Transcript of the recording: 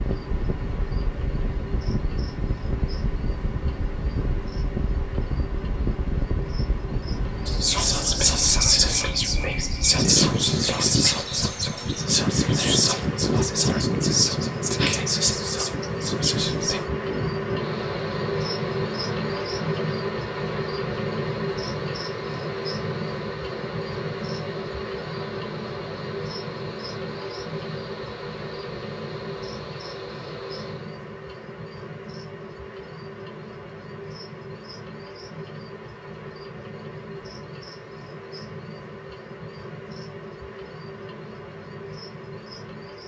(no speech)